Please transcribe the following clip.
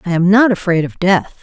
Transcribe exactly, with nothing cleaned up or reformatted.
I am not afraid of death.